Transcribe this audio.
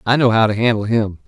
I know how to handle him.